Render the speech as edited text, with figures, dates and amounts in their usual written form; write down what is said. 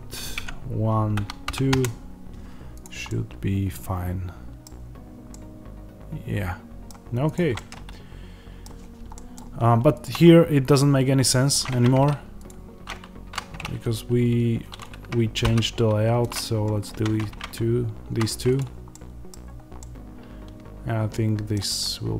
1, 2 should be fine. Yeah, okay. But here it doesn't make any sense anymore because we changed the layout, so let's delete these two. I think this will